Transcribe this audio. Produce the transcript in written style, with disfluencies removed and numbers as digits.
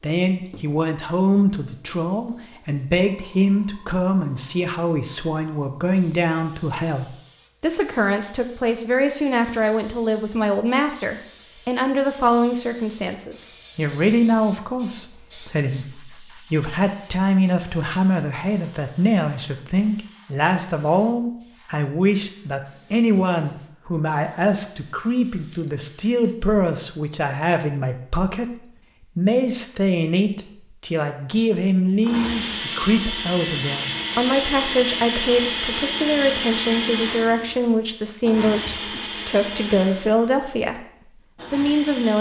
Then he went home to the troll and begged him to come and see how his swine were going down to hell. This occurrence took place very soon after I went to live with my old master, and under the following circumstances. You're ready now, of course, said he. You've had time enough to hammer the head of that nail, I should think. Last of all, I wish that anyone whom I ask to creep into the steel purse which I have in my pocket may stay in it till I give him leave to creep out again. On my passage, I paid particular attention to the direction which the steamboats took to go to Philadelphia. The means of knowing